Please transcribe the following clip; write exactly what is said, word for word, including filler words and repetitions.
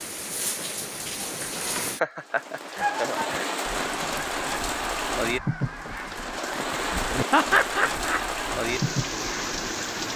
Jodido. Jodido.